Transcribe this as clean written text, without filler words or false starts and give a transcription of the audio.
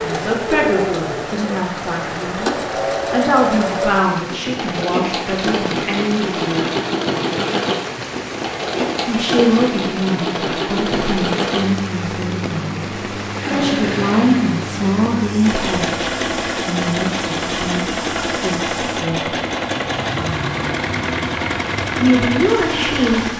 The Federal is not far here. A Dalby found that she can walk better than any warrior. She looked at him despite the pain stained across her forehead. She was lying on a small green couch in the midst of deep, thick wood. Maybe you are she,